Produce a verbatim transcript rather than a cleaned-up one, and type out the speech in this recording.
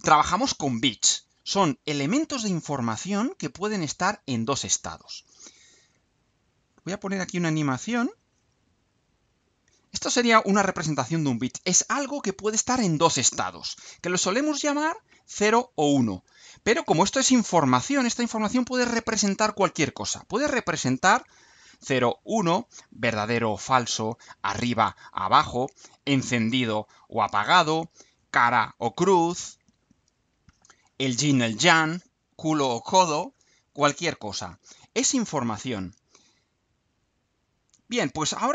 trabajamos con bits. Son elementos de información que pueden estar en dos estados. Voy a poner aquí una animación. Esto sería una representación de un bit. Es algo que puede estar en dos estados, que lo solemos llamar cero o uno. Pero como esto es información, esta información puede representar cualquier cosa. Puede representar cero, uno, verdadero o falso, arriba, abajo, encendido o apagado, cara o cruz, el yin, el yang, culo o codo, cualquier cosa. Es información. Bien, pues ahora